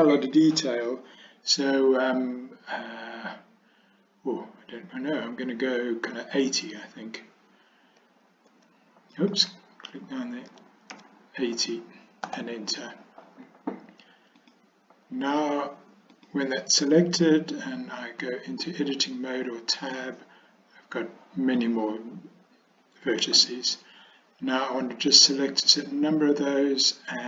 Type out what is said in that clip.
a lot of detail. So I don't know, I'm going to go kind of 80, I think. Oops, click down there, 80 and enter. Now when that's selected and I go into editing mode or tab, I've got many more vertices. Now I want to just select a certain number of those and